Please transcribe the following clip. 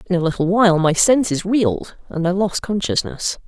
In a little while my senses reeled, and I lost consciousness.